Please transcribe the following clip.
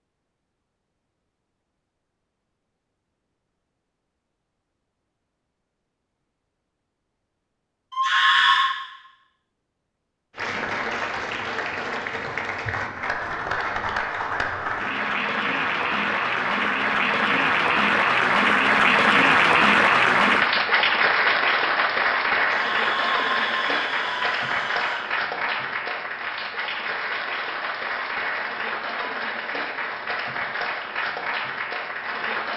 (no speech)